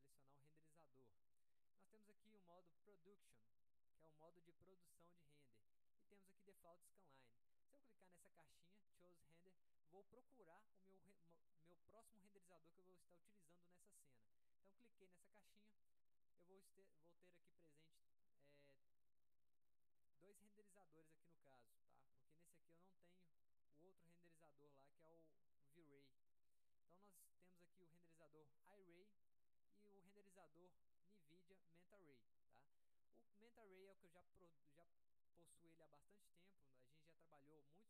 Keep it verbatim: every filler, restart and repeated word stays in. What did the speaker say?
selecionar um renderizador. Nós temos aqui o modo Production, que é o modo de produção de render, e temos aqui Default Scanline. Se eu clicar nessa caixinha, Choose Render, vou procurar o meu, meu próximo renderizador que eu vou estar utilizando nessa cena. Então cliquei nessa caixinha, eu vou ter, vou ter aqui presente é, dois renderizadores aqui no caso, tá? Porque nesse aqui eu não tenho o outro renderizador lá, que é o V-Ray. Então nós temos aqui o renderizador iRay e o renderizador NVIDIA MantaRay, tá? O MantaRay é o que eu já, pro, já possuo ele há bastante tempo, a gente já trabalhou muito